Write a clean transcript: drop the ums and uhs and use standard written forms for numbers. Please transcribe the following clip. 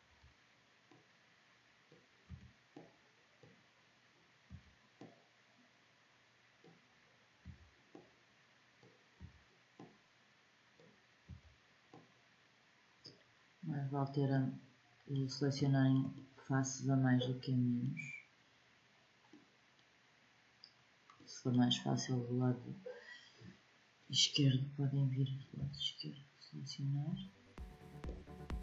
Mas vale ter o selecionar em faces a mais do que a menos. Se for mais fácil do lado esquerdo, podem vir do lado esquerdo selecionar.